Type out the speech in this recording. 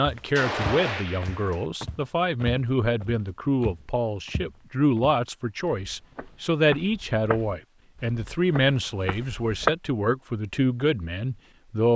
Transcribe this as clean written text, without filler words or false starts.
not care to wed the young girls, the 5 men who had been the crew of Paul's ship drew lots for choice, so that each had a wife. And the 3 men slaves were set to work for the 2 good men, though